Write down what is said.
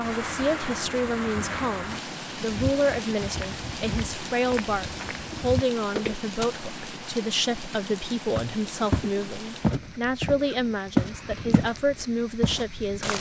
While the sea of history remains calm, the ruler administers, in his frail bark, holding on with a boat hook to the ship of the people and himself moving, naturally imagines that his efforts move the ship he is